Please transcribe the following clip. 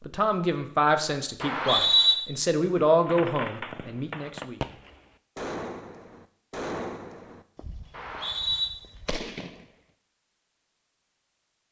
But Tom gave him 5 cents to keep quiet and said we would all go home and meet next week.